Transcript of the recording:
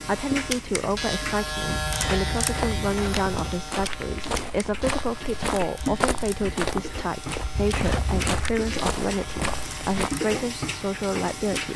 a tendency to overexcitement, and the consequent running down of his batteries is a physical pitfall often fatal to this type, nature, and appearance of vanity as its greatest social liability.